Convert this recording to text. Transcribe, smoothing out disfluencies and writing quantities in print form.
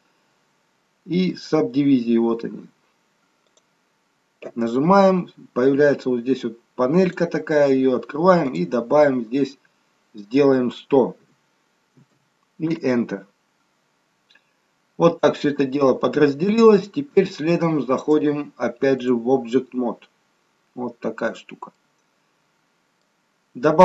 И сабдивизии, вот они. Нажимаем, появляется вот здесь вот панелька такая, ее открываем и добавим здесь, сделаем 100. И Enter. Вот так все это дело подразделилось. Теперь следом заходим опять же в Object Mode. Вот такая штука.